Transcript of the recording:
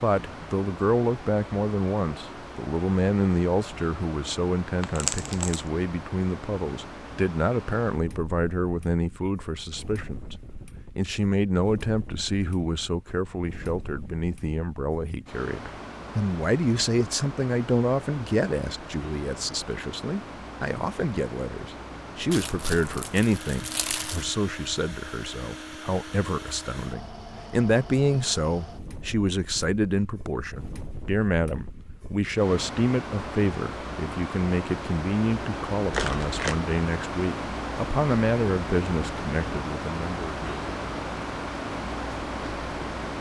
But, though the girl looked back more than once, the little man in the ulster who was so intent on picking his way between the puddles did not apparently provide her with any food for suspicions, and she made no attempt to see who was so carefully sheltered beneath the umbrella he carried. "And why do you say it's something I don't often get?" asked Juliet suspiciously. "I often get letters." She was prepared for anything, or so she said to herself, however astounding. And that being so, she was excited in proportion. "Dear Madam, we shall esteem it a favor if you can make it convenient to call upon us one day next week, upon a matter of business connected with a member of your